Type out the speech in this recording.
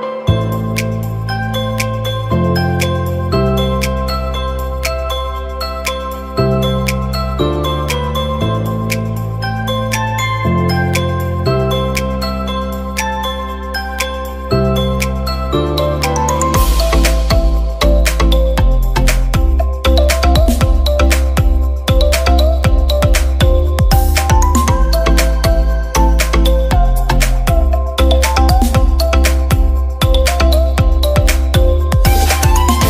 (no speech)